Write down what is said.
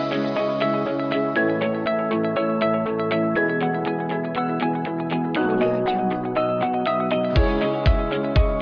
(no speech)